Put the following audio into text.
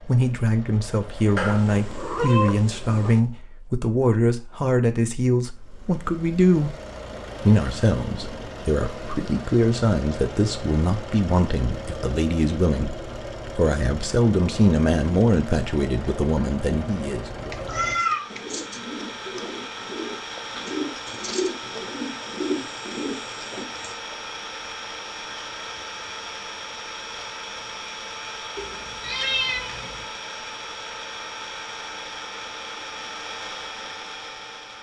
when he dragged himself here one night, weary and starving, with the warders hard at his heels. What could we do? In ourselves, there are pretty clear signs that this will not be wanting if the lady is willing, for I have seldom seen a man more infatuated with a woman than he is.